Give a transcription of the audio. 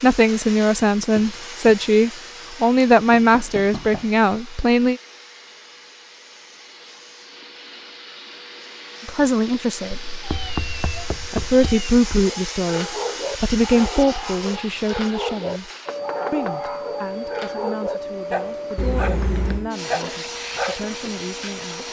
"Nothing, Señora Samson," said she, "only that my master is breaking out, plainly pleasantly interested." At first he pooh-poohed the story, but he became thoughtful when she showed him the shadow. Ringed, and, as an answer to a bell, with a lamp entered, he turned from the evening out.